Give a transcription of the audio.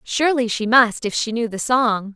Surely she must if she knew the song.